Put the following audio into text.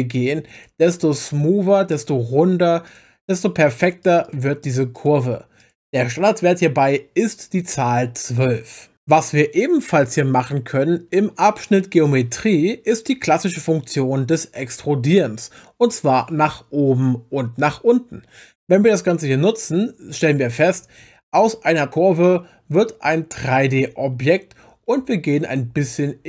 gehen, desto smoother, desto runder, desto perfekter wird diese Kurve. Der Standardwert hierbei ist die Zahl 12. Was wir ebenfalls hier machen können im Abschnitt Geometrie ist die klassische Funktion des Extrudierens, und zwar nach oben und nach unten. Wenn wir das Ganze hier nutzen, stellen wir fest, aus einer Kurve wird ein 3D-Objekt und wir gehen ein bisschen